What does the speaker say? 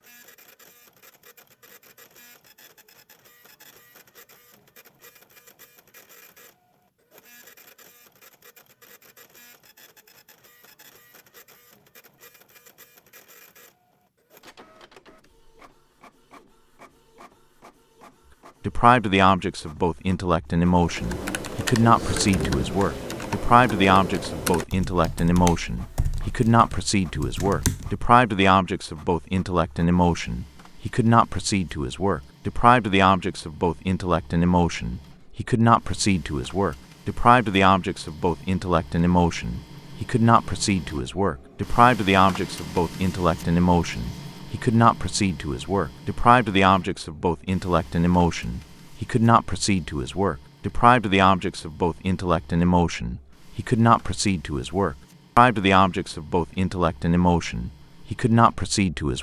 Deprived of the objects of both intellect and emotion, he could not proceed to his work. Deprived of the objects of both intellect and emotion, he could not proceed to his work. Deprived of the objects of both intellect and emotion, he could not proceed to his work. Deprived of the objects of both intellect and emotion, he could not proceed to his work. Deprived of the objects of both intellect and emotion, he could not proceed to his work. Deprived of the objects of both intellect and emotion, he could not proceed to his work. Deprived of the objects of both intellect and emotion, he could not proceed to his work. Deprived of the objects of both intellect and emotion, he could not proceed to his work. Deprived of the objects of both intellect and emotion, he could not proceed to his